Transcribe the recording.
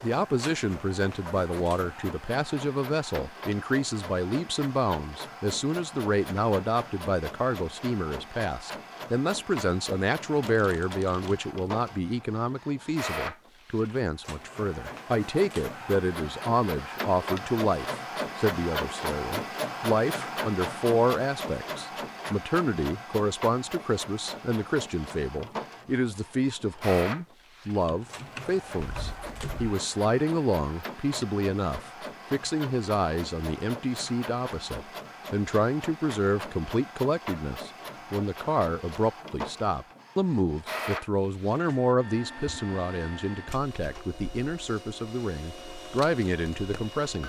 The opposition presented by the water to the passage of a vessel increases by leaps and bounds as soon as the rate now adopted by the cargo steamer is passed, and thus presents a natural barrier beyond which it will not be economically feasible to advance much further. "I take it that it is homage offered to life," said the other slowly. "Life under 4 aspects. Maternity corresponds to Christmas and the Christian fable. It is the feast of home, love, faithfulness." He was sliding along peaceably enough, fixing his eyes on the empty seat opposite and trying to preserve complete collectedness, when the car abruptly stopped. The move that throws one or more of these piston rod ends into contact with the inner surface of the ring, driving it into the compressing